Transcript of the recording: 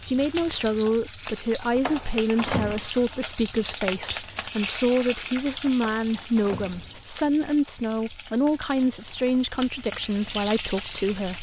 He made no struggle, but his eyes of pain and terror sought the speaker's face, and saw that he was the man Noghrim. Sun and snow, and all kinds of strange contradictions while I talked to her.